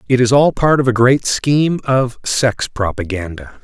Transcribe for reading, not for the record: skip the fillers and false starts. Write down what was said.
It is all part of a great scheme of sex propaganda.